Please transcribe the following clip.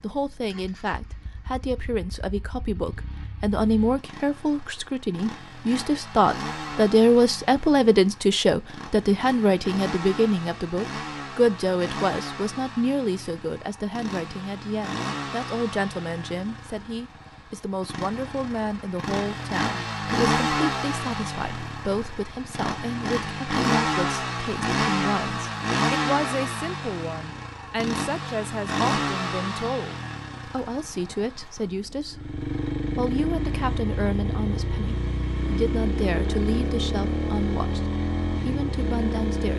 The whole thing, in fact, had the appearance of a copybook, and on a more careful scrutiny, Eustace thought that there was ample evidence to show that the handwriting at the beginning of the book, good though it was not nearly so good as the handwriting at the end. "That old gentleman, Jim," said he, "is the most wonderful man in the whole town." He was completely satisfied, both with himself and with Captain Lockwood's taste in wines. "It was a simple one, and such as has often been told." "Oh, I'll see to it," said Eustace. While you and the captain earned an honest penny, he did not dare to leave the shelf unwatched. He went to run downstairs